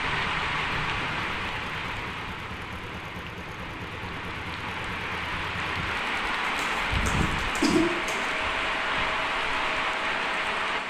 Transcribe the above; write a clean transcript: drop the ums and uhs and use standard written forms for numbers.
(no speech)